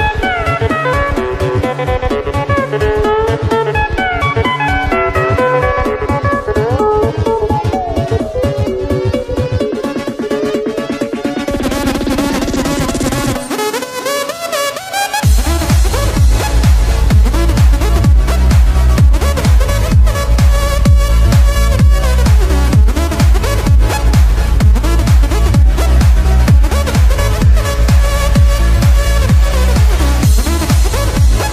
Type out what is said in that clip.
(no speech)